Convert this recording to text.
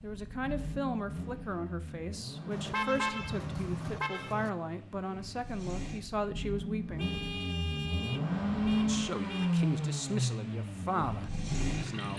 There was a kind of film or flicker on her face, which at first he took to be the fitful firelight, but on a second look he saw that she was weeping. So the king's dismissal of your father is now